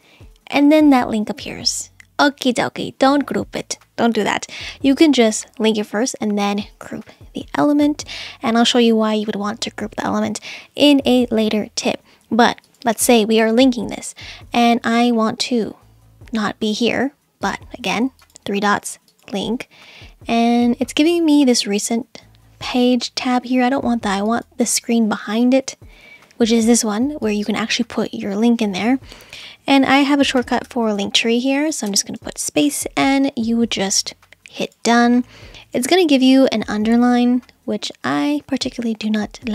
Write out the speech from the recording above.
and then that link appears. Okie dokie, don't group it. Don't do that. You can just link it first and then group the element. And I'll show you why you would want to group the element in a later tip. But let's say we are linking this and I want to not be here, but again, 3 dots, link. And it's giving me this recent page tab here. I don't want that. I want the screen behind it, which is this one where you can actually put your link in there. And I have a shortcut for Linktree here, so I'm just going to put space and you would just hit done. It's going to give you an underline, which I particularly do not like.